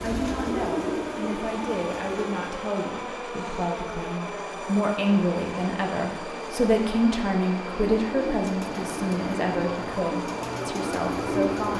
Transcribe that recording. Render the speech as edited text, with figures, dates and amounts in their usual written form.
I do not know, and if I did, I would not tell you, replied the Queen, more angrily than ever, so that King Charming quitted her presence as soon as ever he could. Is yourself so fine?